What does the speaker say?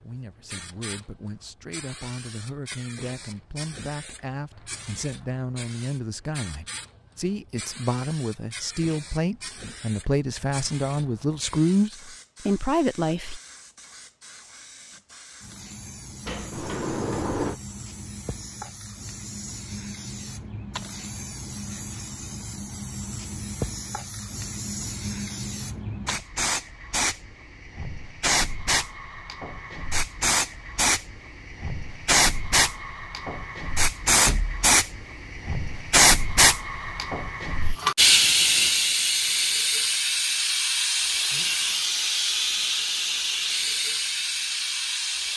We never said a word, but went straight up onto the hurricane deck and plumbed back aft and sat down on the end of the skylight. See, it's bottom with a steel plate, and the plate is fastened on with little screws. In private life,